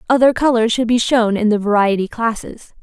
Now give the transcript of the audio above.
Other colors should be shown in the variety classes.